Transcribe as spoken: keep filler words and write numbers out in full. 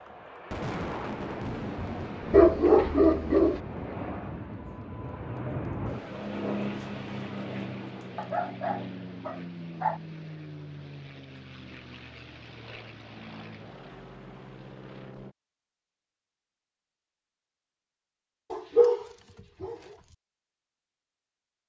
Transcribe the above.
(no speech)